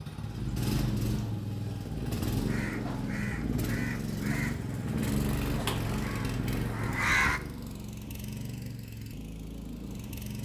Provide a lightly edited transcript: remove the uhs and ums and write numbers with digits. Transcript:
(no speech)